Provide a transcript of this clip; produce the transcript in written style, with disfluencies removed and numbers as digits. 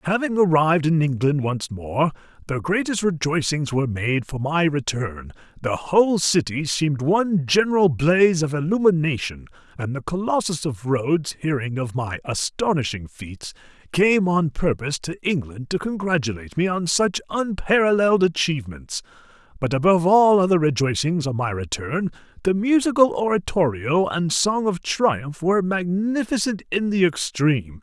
Having arrived in England once more, the greatest rejoicings were made for my return. The whole city seemed one general blaze of illumination, and the Colossus of Rhodes, hearing of my astonishing feats, came on purpose to England to congratulate me on such unparalleled achievements. But above all other rejoicings on my return, the musical oratorio and song of triumph were magnificent in the extreme.